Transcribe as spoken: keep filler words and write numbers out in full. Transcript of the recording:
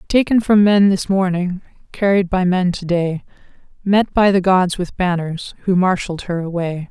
Taken from men this morning, carried by men today, met by the gods with banners, who marshalled her away.